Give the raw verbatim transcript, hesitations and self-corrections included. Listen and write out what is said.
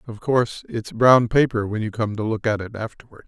Of course, it's brown paper when you come to look at it afterward.